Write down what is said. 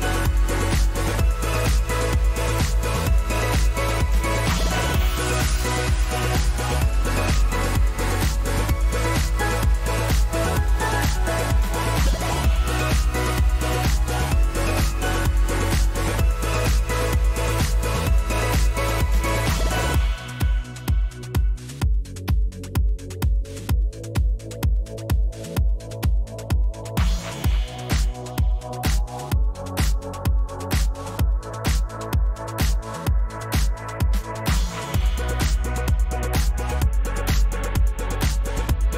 (no speech)